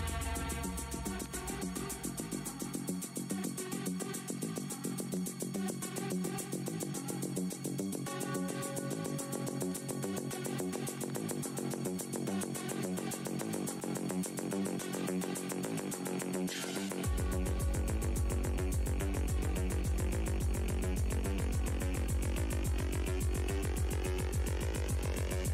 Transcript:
(no speech)